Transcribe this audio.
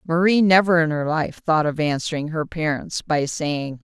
Marie never in her life thought of answering her parents by saying,